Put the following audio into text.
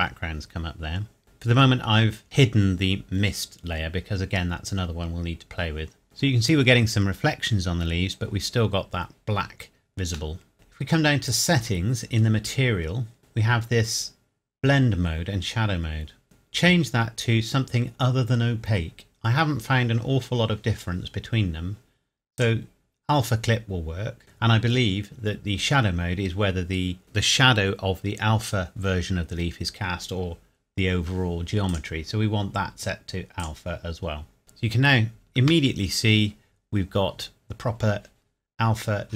backgrounds come up there. For the moment, I've hidden the mist layer because, again, that's another one we'll need to play with. So you can see we're getting some reflections on the leaves, but we've still got that black visible. If we come down to settings in the material, we have this blend mode and shadow mode. Change that to something other than opaque. I haven't found an awful lot of difference between them. So alpha clip will work. And I believe that the shadow mode is whether the shadow of the alpha version of the leaf is cast or the overall geometry. So we want that set to alpha as well. So you can now immediately see we've got the proper alpha